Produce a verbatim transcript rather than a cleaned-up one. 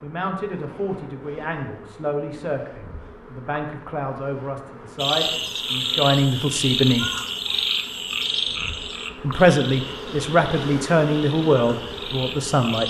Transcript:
We mounted at a forty degree angle, slowly circling, with a bank of clouds over us to the side and the shining little sea beneath. And presently, this rapidly turning little world brought the sunlight